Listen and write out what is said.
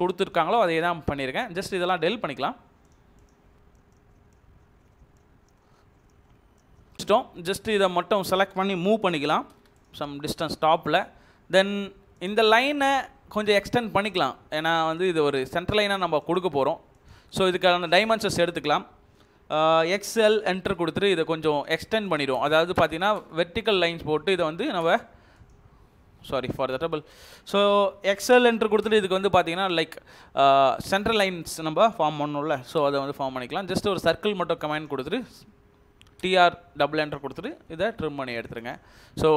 கொடுத்துருக்காங்களோ அதே தான் பண்ணியிருக்கேன். ஜஸ்ட் இதெல்லாம் டெல் பண்ணிக்கலாம். ஜஸ்ட் இதை மட்டும் செலக்ட் பண்ணி மூவ் பண்ணிக்கலாம் சம் டிஸ்டன்ஸ் டாப்பில். தென் இந்த லைனை கொஞ்சம் எக்ஸ்டெண்ட் பண்ணிக்கலாம். ஏன்னா வந்து இது ஒரு சென்ட்ரல் லைனாக நம்ம கொடுக்க போகிறோம். ஸோ இதுக்கான டைமென்ஷன்ஸ் எடுத்துக்கலாம். எக்ஸ்எல் என்டர் கொடுத்துட்டு இதை கொஞ்சம் எக்ஸ்டெண்ட் பண்ணிடுவோம். அதாவது பார்த்தீங்கன்னா வெர்டிக்கல் லைன்ஸ் போட்டு இதை வந்து நம்ம sorry for the trouble. So XL enter கொடுத்துட்டு இதுக்கு வந்து பார்த்தீங்கன்னா லைக் சென்ட்ரல் லைன்ஸ் நம்ம ஃபார்ம் பண்ணணும்ல. ஸோ அதை வந்து ஃபார்ம் பண்ணிக்கலாம். ஜஸ்ட் ஒரு சர்க்கிள் மட்டும் கமெண்ட் கொடுத்துட்டு TR டபுள் என்டர் கொடுத்துட்டு இதை ட்ரிம் பண்ணி எடுத்துருங்க. ஸோ